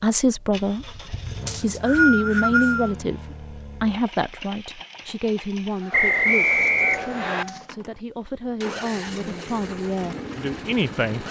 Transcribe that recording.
As his brother, his only remaining relative, I have that right. She gave him one quick look, trembling so that he offered her his arm with a fatherly air. Do anything